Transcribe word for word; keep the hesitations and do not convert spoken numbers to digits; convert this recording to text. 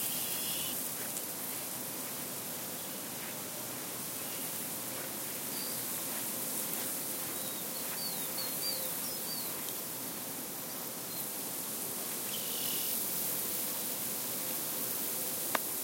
(no speech)